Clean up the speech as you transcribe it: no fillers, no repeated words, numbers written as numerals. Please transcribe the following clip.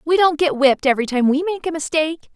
We don't get whipped every time we make a mistake.